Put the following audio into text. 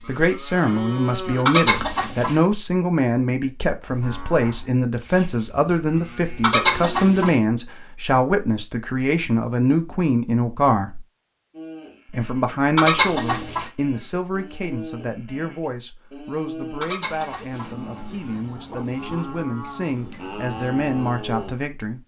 The great ceremony must be omitted, that no single man may be kept from his place in the defences other than the 50 that custom demands shall witness the creation of a new queen in Oquirrh." And from behind my shoulder, in the silvery cadence of that dear voice, rose the brave battle anthem of Helium which the nation's women sing as their men march out to victory.